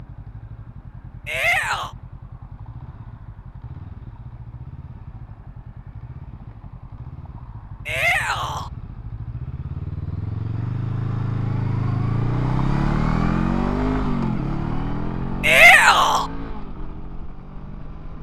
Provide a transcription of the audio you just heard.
Ew! Ew! Ew!